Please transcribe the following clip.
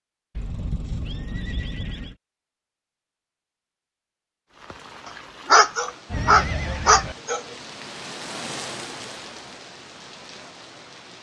(no speech)